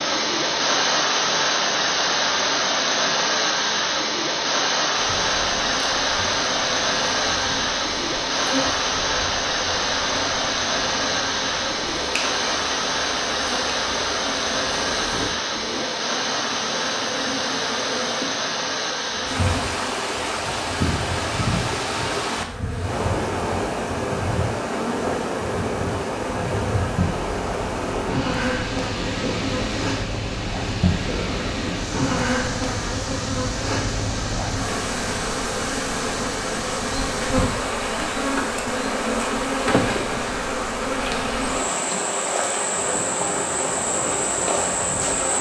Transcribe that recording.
(no speech)